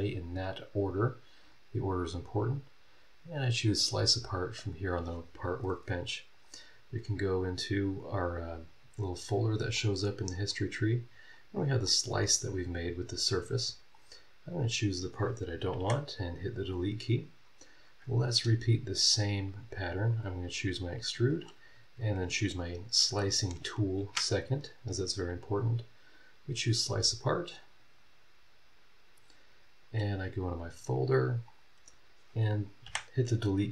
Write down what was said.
in that order. The order is important. And I choose Slice Apart from here on the Part workbench. We can go into our little folder that shows up in the history tree. And we have the slice that we've made with the surface. I'm going to choose the part that I don't want and hit the delete key. Let's repeat the same pattern. I'm going to choose my extrude and then choose my slicing tool second, as that's very important. We choose Slice Apart, and I go into my folder and hit the delete